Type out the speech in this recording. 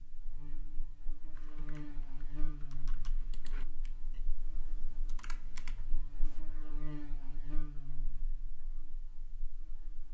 (no speech)